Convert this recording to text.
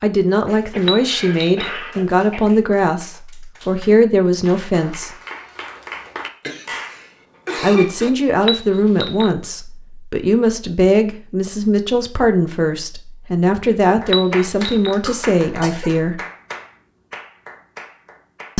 I did not like the noise she made, and got up on the grass, for here there was no fence. I would send you out of the room at once, but you must beg Mrs. Mitchell's pardon first, and after that there will be something more to say, I fear.